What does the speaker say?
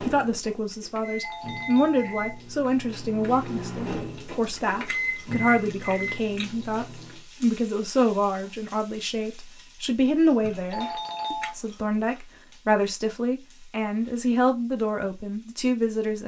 He thought the stick was his father's, and wondered why so interesting a walking stick, or staff (it could hardly be called a cane, he thought, because it was so large and oddly shaped), should be hidden away there, said Thorndyke, rather stiffly, and, as he held the door open, the two visitors